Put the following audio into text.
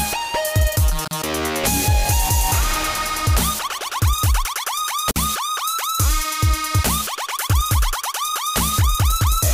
(no speech)